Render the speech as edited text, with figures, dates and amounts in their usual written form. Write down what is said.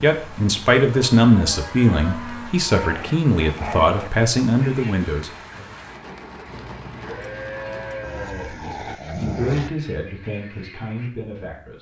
Yet, in spite of this numbness of feeling, he suffered keenly at the thought of passing under the windows. He raised his head to thank his kind benefactress.